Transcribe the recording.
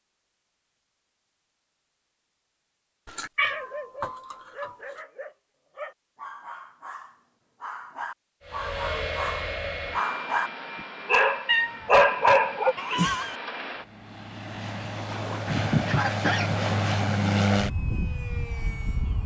(no speech)